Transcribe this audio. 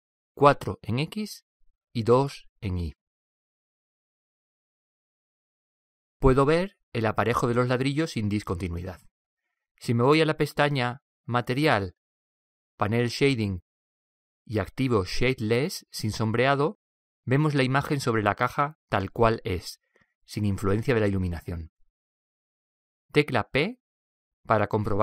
4 en X y 2 en Y. Puedo ver el aparejo de los ladrillos sin discontinuidad. Si me voy a la pestaña Material, Panel Shading y activo Shadeless sin sombreado, vemos la imagen sobre la caja tal cual es, sin influencia de la iluminación. Tecla P para comprobar